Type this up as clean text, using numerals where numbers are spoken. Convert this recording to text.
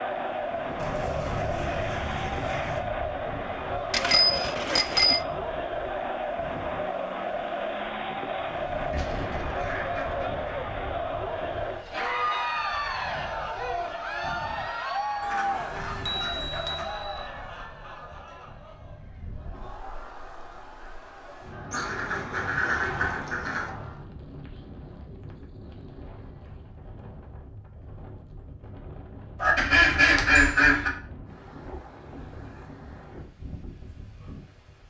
(no speech)